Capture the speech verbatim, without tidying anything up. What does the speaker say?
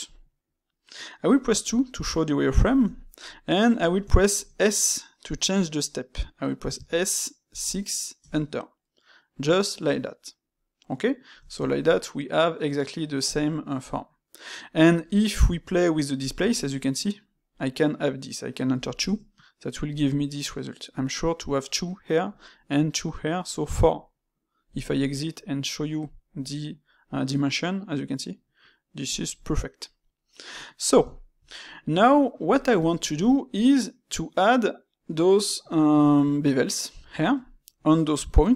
I will press two to show the wireframe, and I will press S to change the step. I will press S six, enter, just like that. Okay, so like that we have exactly the same uh, form. And if we play with the displays, as you can see, I can have this. I can enter two. That will give me this result. I'm sure to have two here and two here, so four. If I exit and show you the uh, dimension, as you can see, this is perfect. So, now what I want to do is to add those um, bevels here on those points.